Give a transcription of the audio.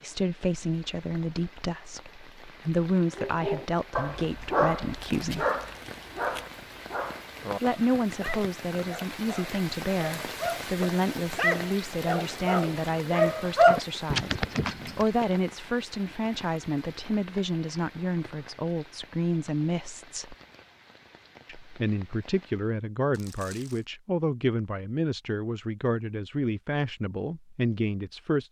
We stood facing each other in the deep dusk, and the wounds that I had dealt them gaped red and accusing. Let no one suppose that it is an easy thing to bear, the relentlessly lucid understanding that I then first exercised, or that in its first enfranchisement the timid vision does not yearn for its old screens and mists. And in particular at a garden party which, although given by a minister, was regarded as really fashionable, and gained its first